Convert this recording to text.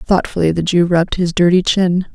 Thoughtfully, the Jew rubbed his dirty chin.